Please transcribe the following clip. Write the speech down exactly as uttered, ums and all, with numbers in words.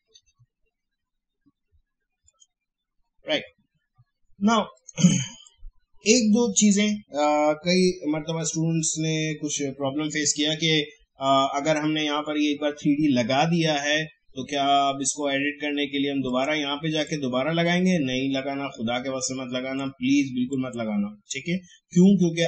Right now एक दो चीजें कई मतलब स्टूडेंट्स ने कुछ प्रॉब्लम फेस किया कि आ, अगर हमने यहाँ पर ये एक बार थ्री डी लगा दिया है तो क्या अब इसको एडिट करने के लिए हम दोबारा यहाँ पे जाके दोबारा लगाएंगे? नहीं लगाना, खुदा के वास्ते मत लगाना, प्लीज बिल्कुल मत लगाना, ठीक है। क्यों? क्योंकि